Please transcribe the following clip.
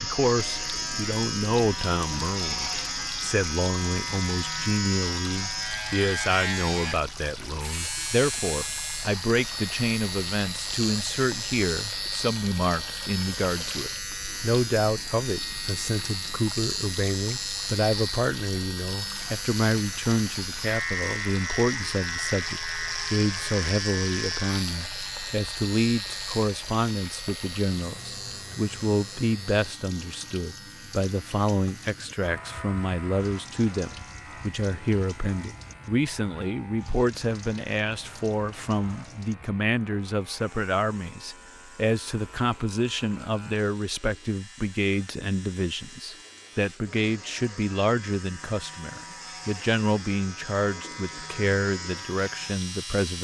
Of course, you don't know Tom Merwin, said Longley almost genially. Yes, I know about that loan. Therefore, I break the chain of events to insert here some remarks in regard to it. No doubt of it, assented Cooper urbanely. But I have a partner, you know. After my return to the capital, the importance of the subject weighed so heavily upon me as to lead to correspondence with the generals, which will be best understood by the following extracts from my letters to them, which are here appended. Recently, reports have been asked for from the commanders of separate armies as to the composition of their respective brigades and divisions. That brigades should be larger than customary, the general being charged with the care, the direction, the preservation